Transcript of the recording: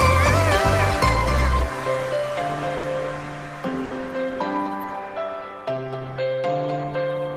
(no speech)